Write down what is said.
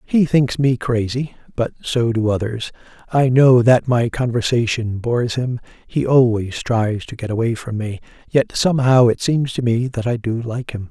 He thinks me crazy, but so do others. I know that my conversation bores him. He always tries to get away from me, yet somehow it seems to me that I do like him.